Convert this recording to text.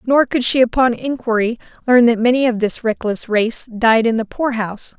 nor could she upon inquiry learn that many of this reckless race died in the poorhouse.